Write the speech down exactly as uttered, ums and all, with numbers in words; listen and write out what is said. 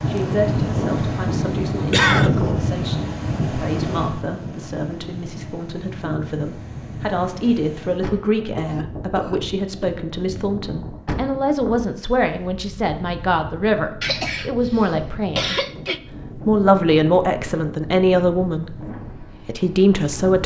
She exerted herself to find a subject of interest for conversation. Praised Martha, the servant whom Missus Thornton had found for them, had asked Edith for a little Greek air about which she had spoken to Miss Thornton. And Eliza wasn't swearing when she said, "My God, the river." It was more like praying. More lovely and more excellent than any other woman. Yet he deemed her so